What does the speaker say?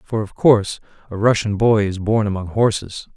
For of course, a Russian boy is born among horses.